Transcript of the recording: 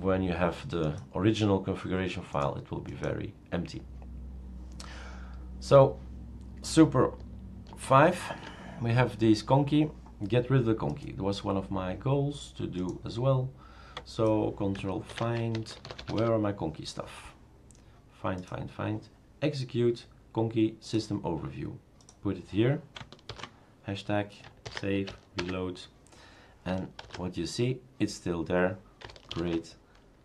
When you have the original configuration file, it will be very empty. So Super 5, we have these conky. Get rid of the conky. It was one of my goals to do as well. So control find, where are my conky stuff? Find, execute conky system overview. Put it here, hashtag, save, reload, and what you see, it's still there. Great.